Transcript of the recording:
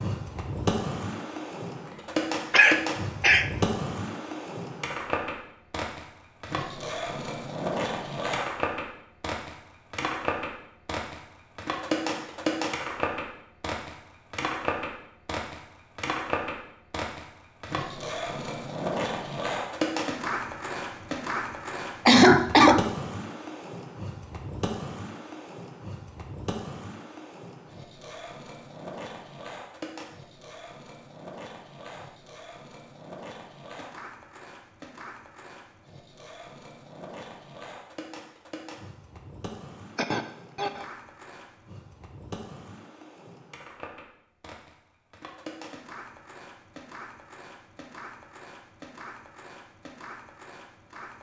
(no speech)